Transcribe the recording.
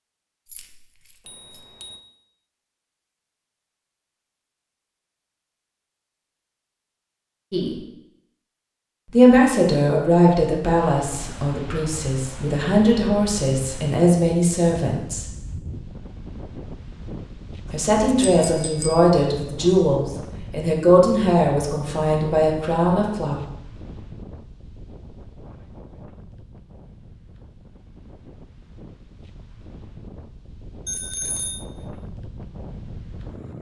The ambassador arrived at the palace of the princess with 100 horses and as many servants. Her satin dress was embroidered with jewels, and her golden hair was confined by a crown of flowers.